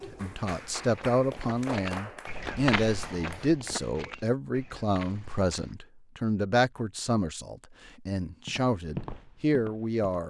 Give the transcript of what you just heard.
and Tot stepped out upon land, and as they did so, every clown present turned a backward somersault and shouted, "Here we are!"